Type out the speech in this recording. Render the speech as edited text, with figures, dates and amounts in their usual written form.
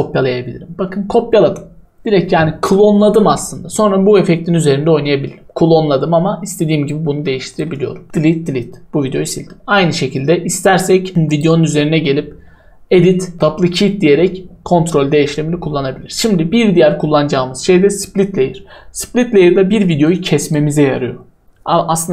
kopyalayabilirim. Bakın kopyaladım. Direkt yani klonladım aslında. Sonra bu efektin üzerinde oynayabilirim. Klonladım ama istediğim gibi bunu değiştirebiliyorum. Delete. Bu videoyu sildim. Aynı şekilde istersek videonun üzerine gelip edit, duplicate diyerek Ctrl D işlemini kullanabiliriz. Şimdi bir diğer kullanacağımız şey de split layer. Split layer'da bir videoyu kesmemize yarıyor. Aslında